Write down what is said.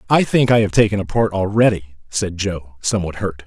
"I think I have taken a part already," said Joe, somewhat hurt.